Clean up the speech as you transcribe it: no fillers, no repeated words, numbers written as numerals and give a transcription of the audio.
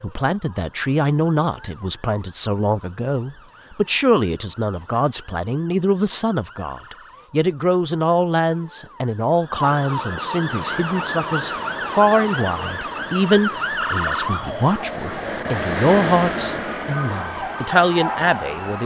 Who planted that tree I know not, it was planted so long ago. But surely it is none of God's planting, neither of the Son of God. Yet it grows in all lands, and in all climes, and sends its hidden suckers far and wide, even, unless we be watchful, into your hearts and mine. Italian Abbé were the